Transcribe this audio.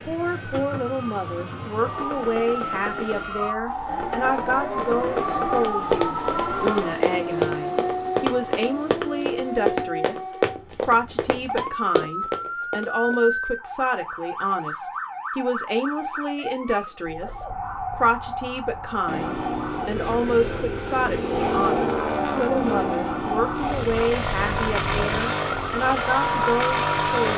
Poor little mother, working away happy up there, and I've got to go and scold you." Una agonized. He was aimlessly industrious, crotchety but kind, and almost quixotically honest. He was aimlessly industrious, crotchety but kind, and almost quixotically honest. Poor little mother, working away happy up there, and I've got to go and scold